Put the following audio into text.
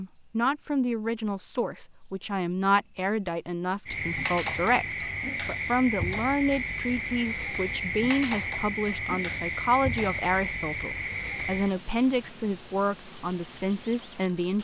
not from the original source, which I am not erudite enough to consult direct, but from the learned treatise which Bain has published on the psychology of Aristotle, as an appendix to his work on the senses and the